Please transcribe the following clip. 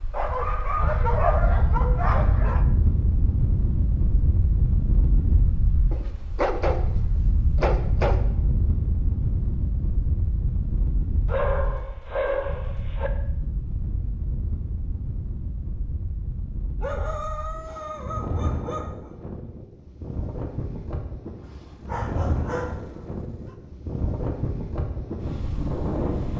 (no speech)